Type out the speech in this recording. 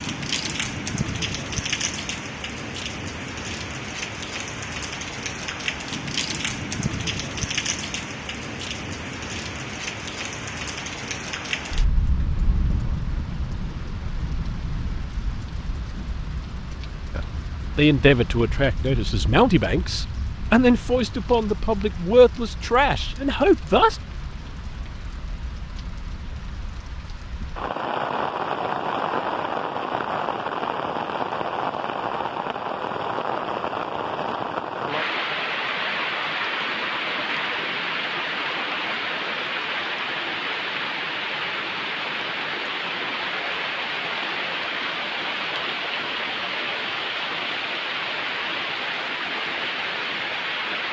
They endeavour to attract notice as mountebanks, and then foist upon the public worthless trash, and hope thus.